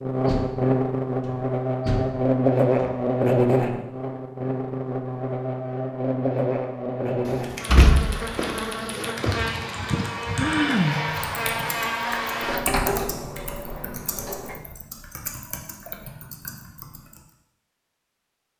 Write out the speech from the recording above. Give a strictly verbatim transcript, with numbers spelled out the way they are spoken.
(no speech)